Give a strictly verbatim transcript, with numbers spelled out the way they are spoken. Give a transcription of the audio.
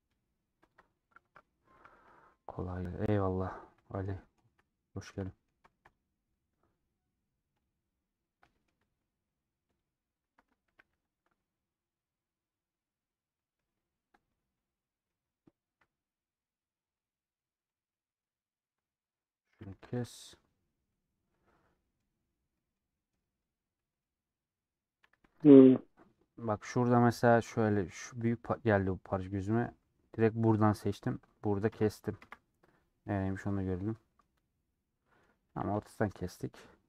Kolay gelsin. Eyvallah Ali. Hoş geldin. Şunu kes. Hmm. Bak şurada mesela şöyle şu büyük geldi bu parça gözüme. Direkt buradan seçtim. Burada kestim. Neymiş onu gördüm. Ama ortasından kestik.